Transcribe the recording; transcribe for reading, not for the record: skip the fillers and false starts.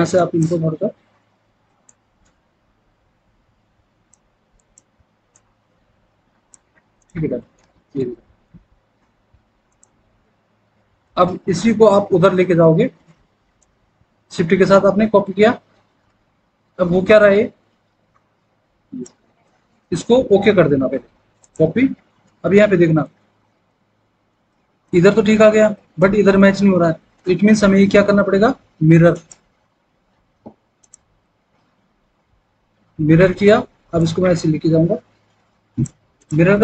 से आप इनको मोड का ठीक है। अब इसी को आप उधर लेके जाओगे, शिफ्ट के साथ आपने कॉपी किया। अब वो क्या रहे, इसको ओके कर देना पहले, कॉपी। अब यहाँ पे देखना इधर तो ठीक आ गया, बट इधर मैच नहीं हो रहा है। इट मीन्स हमें क्या करना पड़ेगा, मिरर किया। अब इसको मैं ऐसे लेके जाऊंगा, मिरर